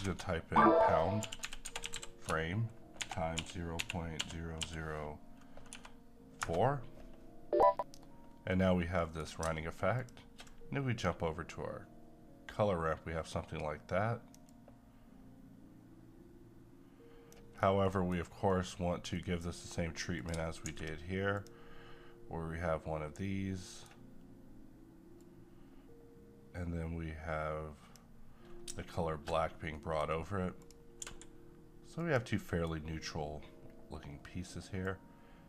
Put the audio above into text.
to type in pound frame times 0.004. And now we have this running effect. And if we jump over to our color ramp, we have something like that. However, we of course want to give this the same treatment as we did here, where we have one of these, and then we have the color black being brought over it. So we have two fairly neutral looking pieces here.